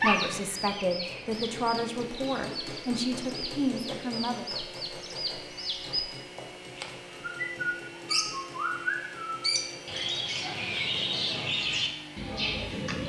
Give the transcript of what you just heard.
Margaret suspected that the Trotters were poor, and she took pains with her mother.